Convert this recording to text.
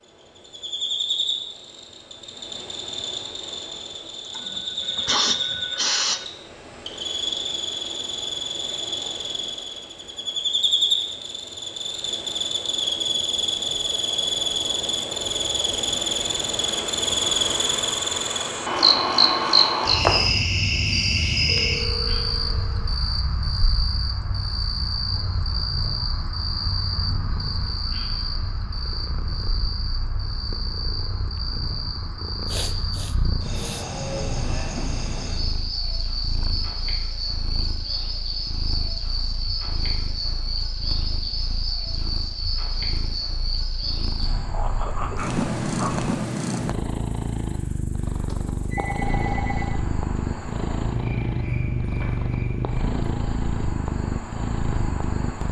(no speech)